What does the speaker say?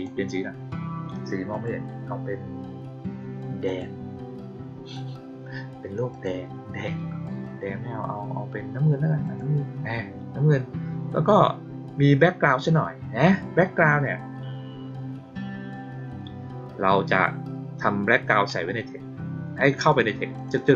เปลี่ยนสีนะสีมองไม่เห็นเอาเป็นแดงเป็นรูปแดงไม่เอาเป็นน้ำเงินแล้วกันน้ำเงินแล้วก็มีแบ็กกราวด์ซะหน่อยนะแบ็กกราวด์เนี่ยเราจะทำแบ็กกราวด์ใส่ไว้ในเทคให้เข้าไปในเทค